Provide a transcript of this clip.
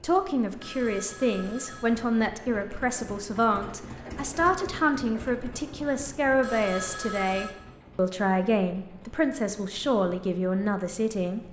"Talking of curious things," went on that irrepressible savant, "I started hunting for a particular scarabaeus to day." "We'll try again. The Princess will surely give you another sitting."